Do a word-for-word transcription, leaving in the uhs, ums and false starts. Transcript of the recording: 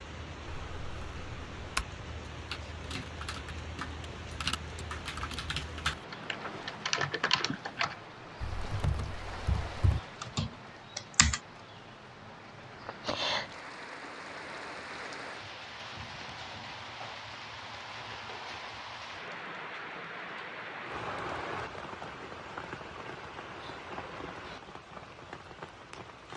(no speech)